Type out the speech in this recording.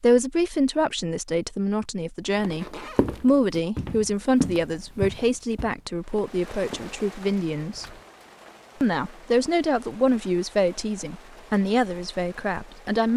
There was a brief interruption this day to the monotony of the journey. Mulready, who was in front of the others, rode hastily back to report the approach of a troop of Indians. Now, there is no doubt that one of you is very teasing, and the other is very crabbed, and I'm